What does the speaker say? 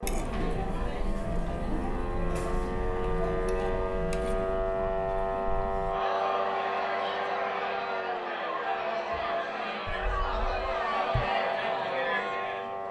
(no speech)